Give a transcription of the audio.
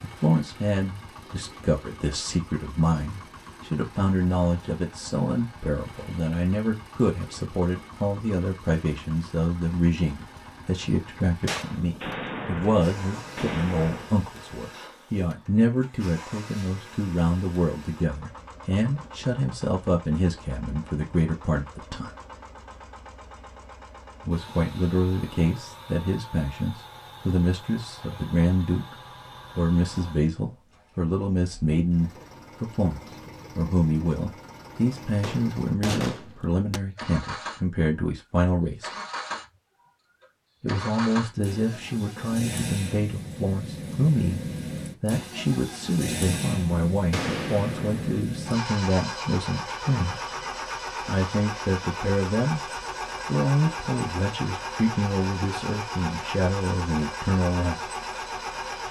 Florence had discovered this secret of mine. I should have found her knowledge of it so unbearable that I never could have supported all the other privations of the regime that she extracted from me. It was her good old uncle's work. He ought never to have taken those two round the world together and shut himself up in his cabin for the greater part of the time. It was quite literally the case that his passions for the mistress of the Grand Duke, or Mrs. Basil, or little Miss Maiden, or Florence, or whom you will, these passions were merely preliminary canter compared to his final race. It was almost as if she were trying to convey to Florence, through me, that she would seriously harm my wife if Florence went to something that wasn't true. I think that the pair of them were only poor wretches creeping over this earth in the shadow of an eternal life.